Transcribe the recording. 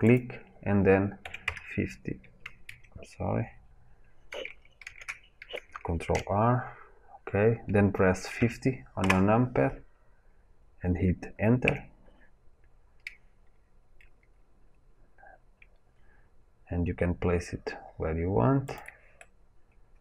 click, and then 50. Sorry. Control R. Okay, then press 50 on your numpad and hit enter. And you can place it where you want.